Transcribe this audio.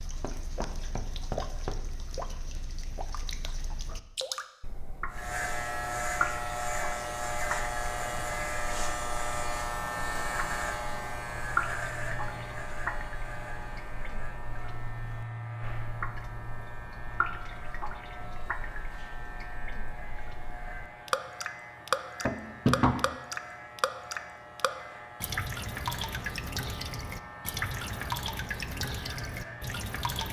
(no speech)